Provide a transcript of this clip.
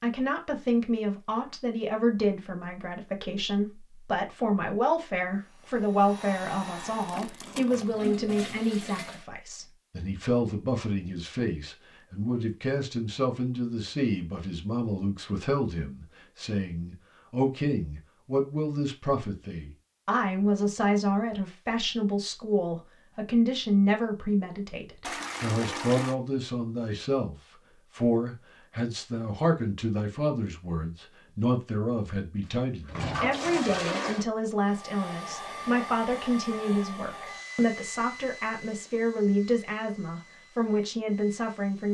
I cannot bethink me of aught that he ever did for my gratification, but for my welfare, for the welfare of us all, he was willing to make any sacrifice. Then he fell to buffeting his face, and would have cast himself into the sea, but his Mamelukes withheld him, saying, O king, what will this profit thee? I was a Caesarette of fashionable school, a condition never premeditated. Thou hast brought all this on thyself, for, hadst thou hearkened to thy father's words, naught thereof had betided thee. Every day, until his last illness, my father continued his work, and that the softer atmosphere relieved his asthma, from which he had been suffering for